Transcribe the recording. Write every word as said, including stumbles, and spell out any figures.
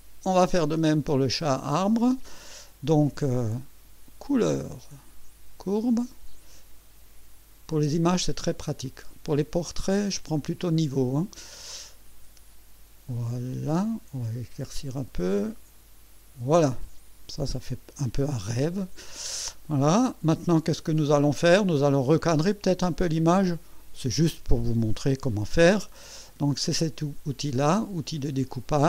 On va faire de même pour le chat arbre. Donc, euh, couleur, courbe. Pour les images, c'est très pratique. Pour les portraits, je prends plutôt niveau. Hein. Voilà, on va éclaircir un peu. Voilà, ça, ça fait un peu un rêve. Voilà, maintenant, qu'est-ce que nous allons faire? Nous allons recadrer peut-être un peu l'image. C'est juste pour vous montrer comment faire. Donc, c'est cet outil-là, outil de découpage.